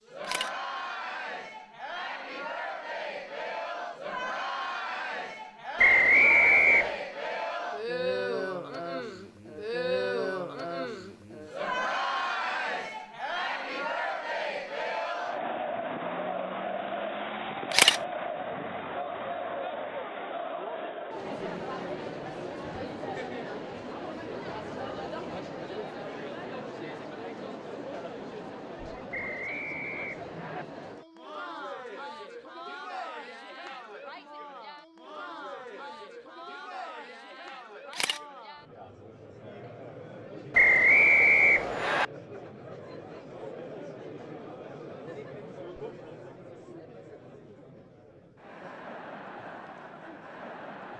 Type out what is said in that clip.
(no speech)